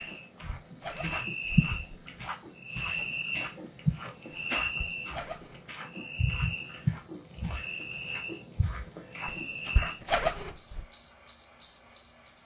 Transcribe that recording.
(no speech)